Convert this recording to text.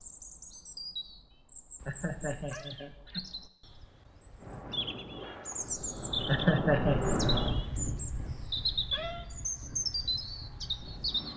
(no speech)